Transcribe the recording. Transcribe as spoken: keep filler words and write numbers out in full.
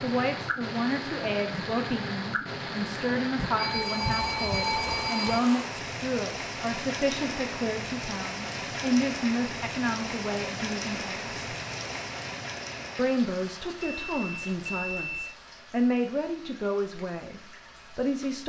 The whites of one or two eggs well beaten, and stirred in the coffee when half cold, and well mixed through it, are sufficient to clear two pounds, and is the most economical way of using eggs. The rainbows took their taunts in silence, and made ready to go his way, but as he started